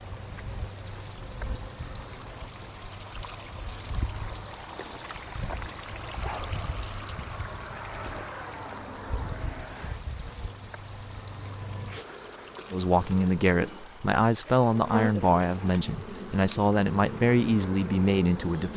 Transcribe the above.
I was walking in the garret. My eyes fell on the iron bar I have mentioned, and I saw that it might very easily be made into a defense.